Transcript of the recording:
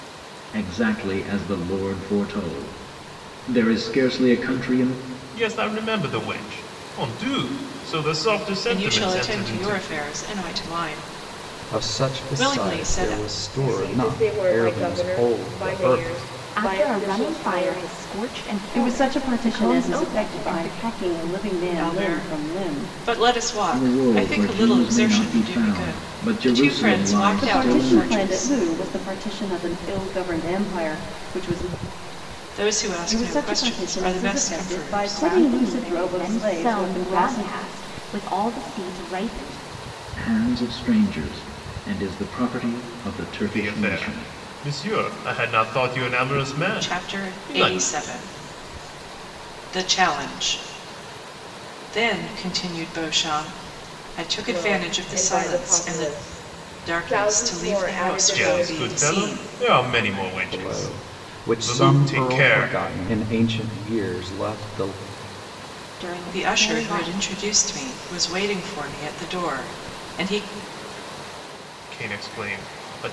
exactly as the Lord foretold. There is scarcely a country in... Yes, I remember the wench. Mon Dieu, so the softer sentiments... And you shall attend to your affairs, and I to mine. Of such besides there was store enough, heirlooms old, the earth. After a running fire has scorched and it was such a partition as is affected by hacking a living man limb from limb. But let us walk. I think a little exertion would do me good. But the two friends walked out of the fortress. Was the partition of an ill-governed empire, which was... Those who ask no questions are the best emperors. By setting loose a drove of slaves who have been broadcast, with all the seeds ripened. Hands of strangers, and is the property of the Turkish nation. Monsieur, I had not thought you an amorous man. Chapter 87. The Challenge. Then, continued Beauchamp, I took advantage of the silence and the darkness to leave the house without being seen. There are many more wenches. Which some forgotten in ancient years left the... The usher who had introduced me was waiting for me at the door, and he... Kane exclaimed.